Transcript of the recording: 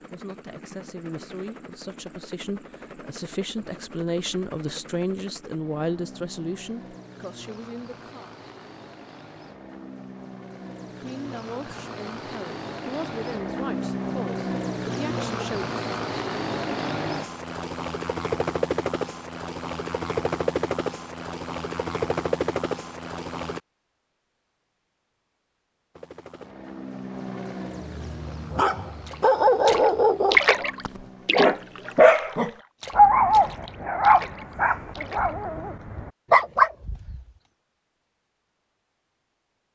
was not the excessive mystery of such a position a sufficient explanation of the strangest and wildest resolution? Because she was in the car with Queen Laroche and Harry. He was within his rights, of course, but the action showed cause.